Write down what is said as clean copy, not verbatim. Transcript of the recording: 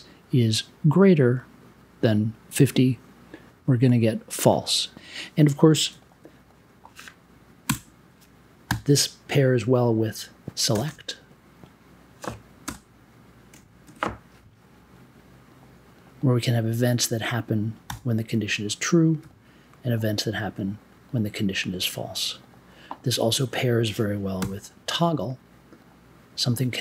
is greater than 50, we're going to get false. And of course, this pairs well with select. Where we can have events that happen when the condition is true and events that happen when the condition is false. This also pairs very well with toggle. Something